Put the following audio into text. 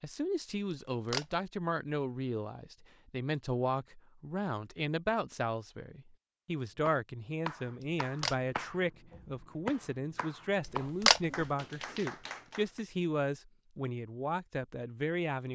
As soon as tea was over, Dr. Martineau realized they meant to walk round and about Salisbury. He was dark and handsome and, by a trick of coincidence, was dressed in loose knickerbocker suit, just as he was when he had walked up that very avenue